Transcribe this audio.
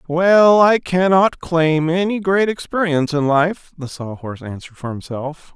"Well, I cannot claim any great experience in life," the Sawhorse answered for himself.